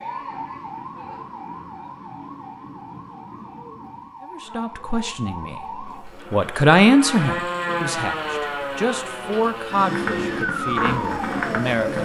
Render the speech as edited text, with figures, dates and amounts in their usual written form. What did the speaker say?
Never stopped questioning me. What could I answer him? He was hatched. Just 4 codfish could feed England, America,